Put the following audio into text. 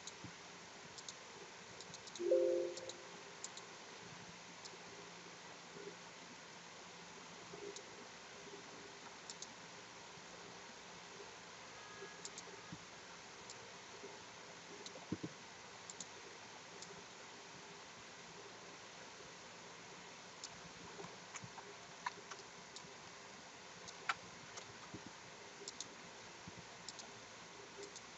(no speech)